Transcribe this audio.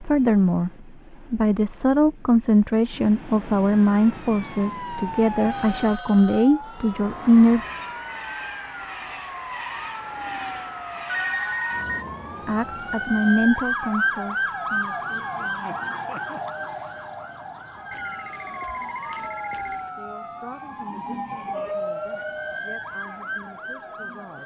Furthermore, by the subtle concentration of our mind forces together, I shall convey to your inner act as my mental consort on a They are starting from the distance, yet I have been pushed for ride.